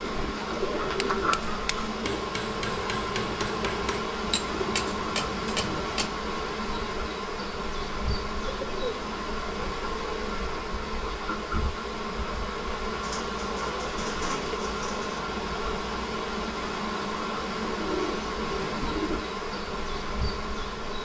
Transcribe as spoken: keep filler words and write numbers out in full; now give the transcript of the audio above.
(no speech)